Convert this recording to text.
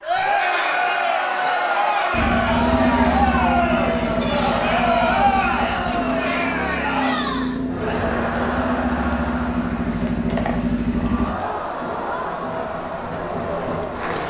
(no speech)